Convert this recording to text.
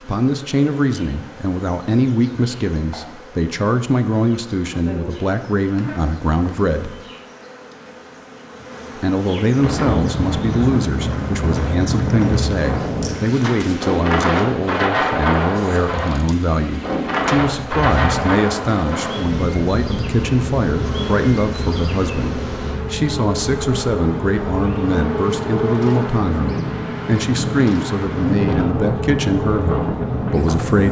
Upon this chain of reasoning, and without any weak misgivings, they charged my growing escutcheon with a black raven on a ground of red. And although they themselves must be the losers, which was a handsome thing to say, they would wait until I was a little older and more aware of my own value. She was surprised, nay astonished, when by the light of the kitchen fire brightened up for her husband, she saw 6 or 7 great armed men burst into the room upon her, and she screamed so that the maid in the back kitchen heard her, but was afraid